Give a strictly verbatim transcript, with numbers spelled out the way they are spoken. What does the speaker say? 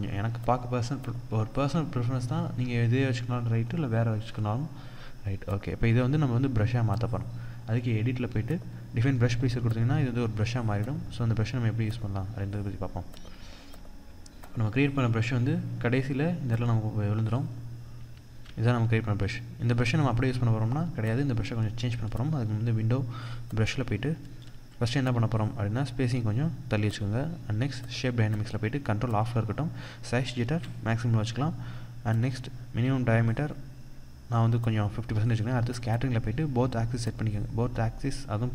எனக்கு பார்க்க பர்சனல் ஒரு பர்சனல் ப்ரிஃபரன்ஸ் தான். நீங்கள் இதே வச்சுக்கணும் ரைட்டு, இல்லை வேறு வச்சுக்கணும் ரைட். ஓகே, இப்போ இதை வந்து நம்ம வந்து ப்ரஷ்ஷாக மாற்ற போகிறோம். அதுக்கு எடிட்டில் போய்ட்டு டிஃபைன் ப்ரஷ் பீஸை கொடுத்தீங்கன்னா இது வந்து ஒரு ப்ரஷ்ஷாக மாறிடும். ஸோ அந்த ப்ரஷ்ஷை நம்ம எப்படி யூஸ் பண்ணலாம் அப்படின்றத பற்றி பார்ப்போம். நம்ம க்ரியேட் பண்ண ப்ரஷ் வந்து கடைசியில் இந்த இடத்துல நமக்கு விழுந்துடும். இதுதான் நம்ம க்ரியேட் பண்ண ப்ரஷ். இந்த ப்ரஷ்ஷை நம்ம அப்படியே யூஸ் பண்ண போகிறோம்னா கிடையாது, இந்த ப்ரஷ்ஷை கொஞ்சம் சேஞ்ச் பண்ண போகிறோம். அதுக்கு வந்து விண்டோ ப்ரஷ்ஷில் போய்ட்டு ஃபஸ்ட்டு என்ன பண்ண போகிறோம் அப்படின்னா ஸ்பேஸிங் கொஞ்சம் தள்ளி வச்சுக்கோங்க. அண்ட் நெக்ஸ்ட் ஷேப் டைனமிக்ஸில் போய்ட்டு கண்ட்ரோல் ஆஃபில் இருக்கட்டும், சைஸ் ஜிட்டர் மேக்ஸிமம் வச்சுக்கலாம். அண்ட் நெக்ஸ்ட் மினிமம் டயமீட்டர் நான் வந்து கொஞ்சம் ஃபிஃப்டி பர்சன்ட் வச்சுக்கலாம். அடுத்து ஸ்கேட்டரிங்கில் போய்ட்டு போத் ஆக்சிஸ் செட் பண்ணிக்கோங்க. போத் ஆக்சிஸ் அதுவும்